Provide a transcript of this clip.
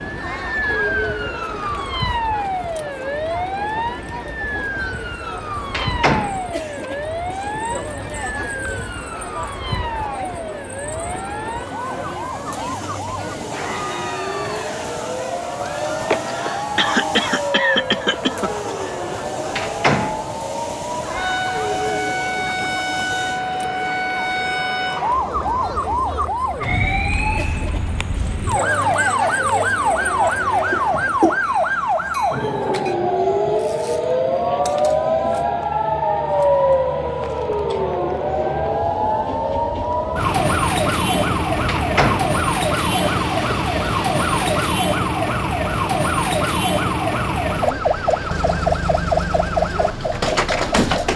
(no speech)